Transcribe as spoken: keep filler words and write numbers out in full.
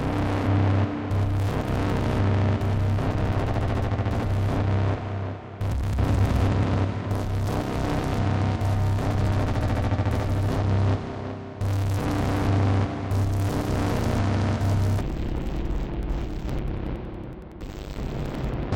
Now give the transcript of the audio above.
(no speech)